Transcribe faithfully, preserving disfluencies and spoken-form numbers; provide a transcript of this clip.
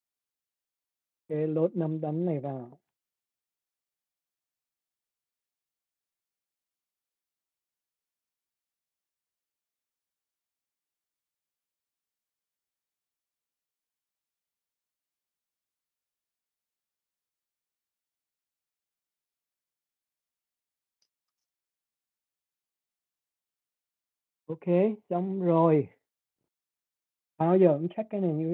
Cái lốt nắm đấm này vào. OK, xong rồi. Bao giờ cũng check cái này như